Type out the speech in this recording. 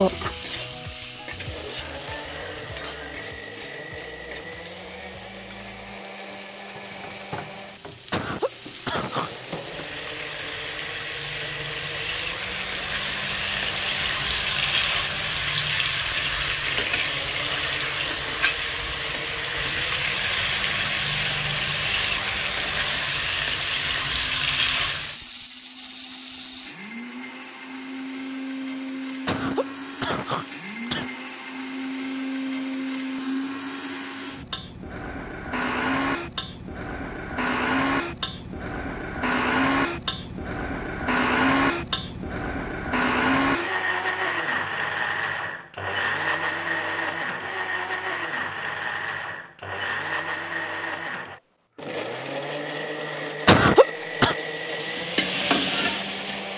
(no speech)